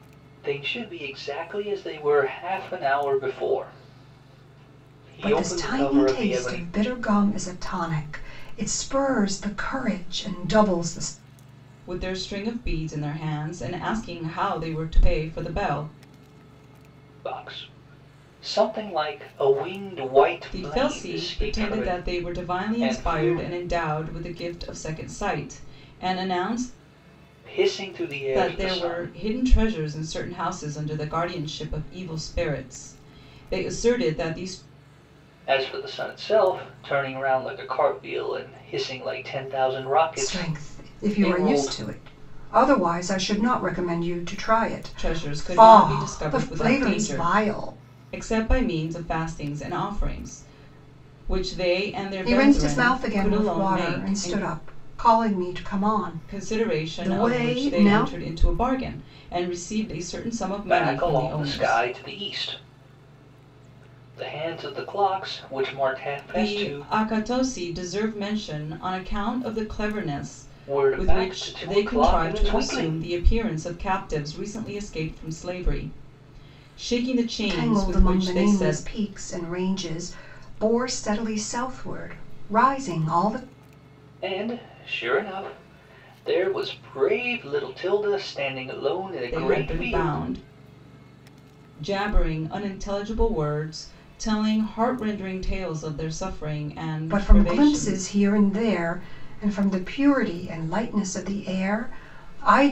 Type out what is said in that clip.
Things should be exactly as they were half an hour before. But this tiny taste of bitter gum is a tonic. It spurs the courage and doubles the... With their string of beads in their hands and asking how they were to pay for the bell. Box. Something like a winged white flame. The Felsi pretended that they were divinely inspired and endowed with the gift of second sight, and announced hissing through the air that there were hidden treasures in certain houses under the guardianship of evil spirits. They asserted that these... As for the sun itself, turning around like a cartwheel and hissing like 10,000 rockets... Strength, if you are used to it. Otherwise, I should not recommend you to try it. Treasures could not be discovered without danger. The flavor is vile. Except by means of fastings and offerings, which they and their brethren rinsed his mouth again with water and stood up, calling me to come on. Consideration of which they entered into a bargain, and received a certain sum of money from the owners. Back along the sky to the east. The hands of the clocks, which marked 2:30. The Akatosi deserve mention on account of the cleverness with which they contrived to assume the appearance of captives recently escaped from slavery. Shaking the chains with which they said peaks and ranges, bore steadily southward, rising all the... And, sure enough, there was brave little Tilda standing alone in a great field. Bound, jabbering unintelligible words, telling heart-rending tales of their suffering and But from glimpses here and there, and from the purity and lightness of the air, I